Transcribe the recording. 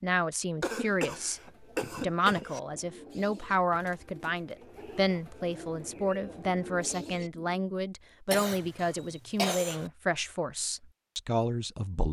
Now it seemed furious, demonical, as if no power on earth could bind it. Then playful and sportive, then for a second languid, but only because it was accumulating fresh force. Scholars of